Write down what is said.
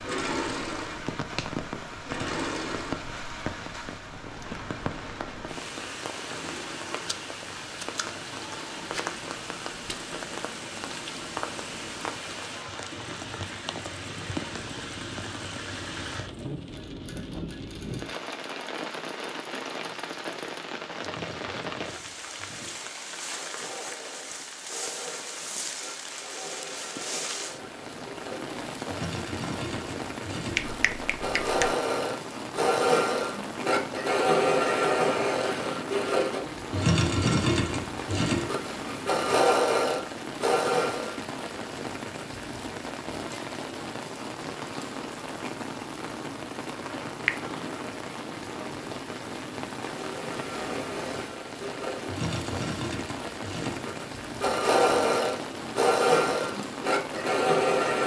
(no speech)